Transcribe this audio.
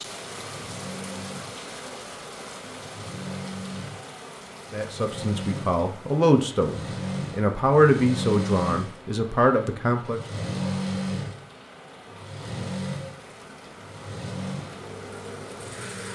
That substance we call a lodestone, and a power to be so drawn is a part of the complex.